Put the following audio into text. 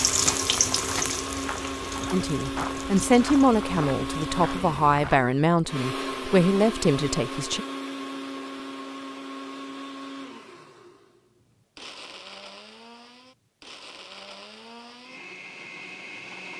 and sent him on a camel to the top of a high barren mountain, where he left him to take his chance.